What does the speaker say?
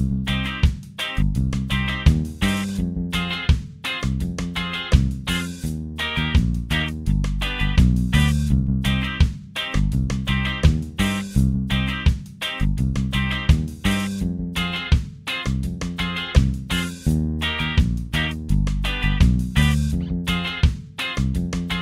(no speech)